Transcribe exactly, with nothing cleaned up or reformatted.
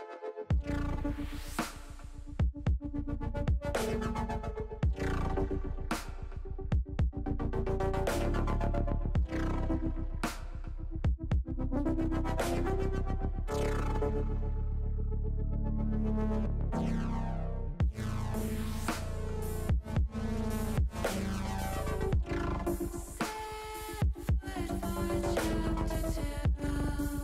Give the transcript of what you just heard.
(no speech)